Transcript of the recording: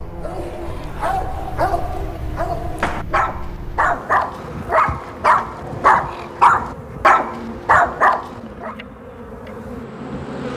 (no speech)